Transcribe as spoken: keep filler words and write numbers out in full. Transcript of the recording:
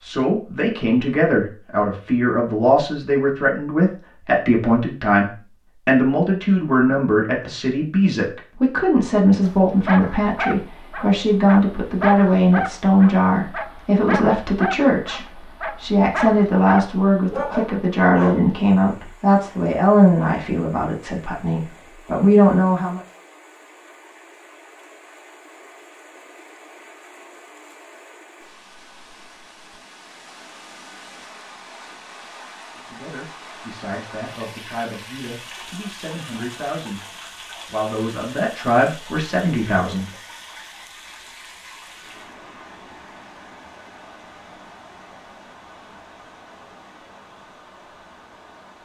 So they came together out of fear of the losses they were threatened with at the appointed time. And the multitude were numbered at the city Bezek. "We couldn't," said Missus Bolton from the pantry, where she had gone to put the bread away in its stone jar, "if it was left to the church." She accented the last word with the click of the jar lid and came out. "That's the way Ellen and I feel about it," said Putney, "but we don't know how much." Together, besides that of the tribe of Judah, to be seven hundred thousand, while those of that tribe were seventy thousand.